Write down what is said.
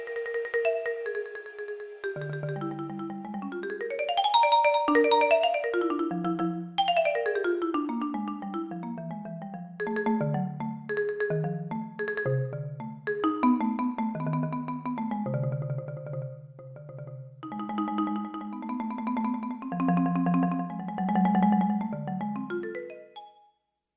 (no speech)